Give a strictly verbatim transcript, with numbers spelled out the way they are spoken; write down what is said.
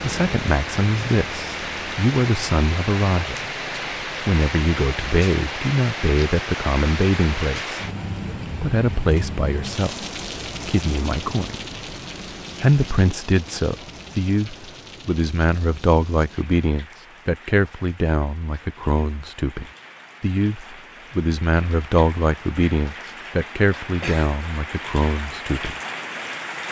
The second maxim is this: you are the son of a Raja. Whenever you go to bathe, do not bathe at the common bathing place, but at a place by yourself. Give me my coin. And the prince did so. The youth, with his manner of dog-like obedience, got carefully down like a crone stooping. The youth, with his manner of dog-like obedience, got carefully down like a crone stooping.